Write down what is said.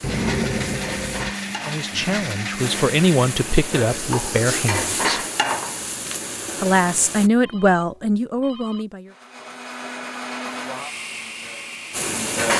And his challenge was for anyone to pick it up with bare hands. Alas, I know it well, and you overwhelm me by your...